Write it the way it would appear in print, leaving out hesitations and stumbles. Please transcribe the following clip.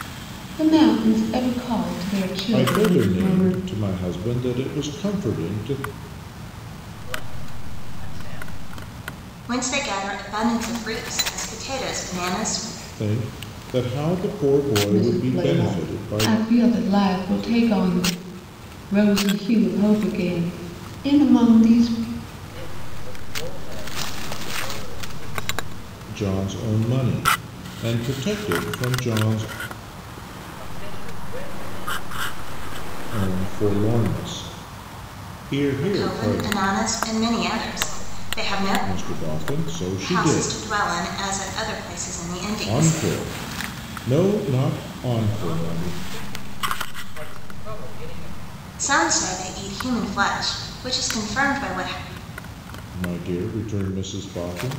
The mountains ever called to their children. I further named to my husband that it was comforting to... Whence they gather abundance of fruits, as potatoes, bananas. Think that how the poor boy would be benefited by... I feel that life will take on the rosy hue of hope again. In among these... John's own money, and protected from John's own forlornness. Here, Cohen, Ananas, and many others. They have no Mr. Boston, so she houses did. To dwell in, as at other places in the Indies. Encore. No, not encore money. Some say they eat human flesh, which is confirmed by what... My dear, returned Mrs. Boston,